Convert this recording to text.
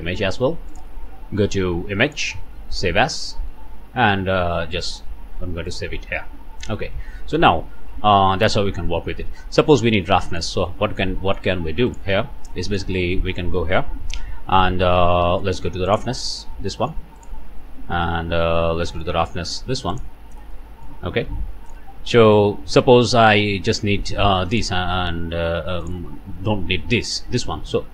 image as well. Go to image, save as, and I'm going to save it here. Okay, so now that's how we can work with it. Suppose we need roughness, so what can we do here is basically we can go here and let's go to the roughness, this one, and let's go to the roughness, this one. Okay, so suppose I just need this and don't need this one, so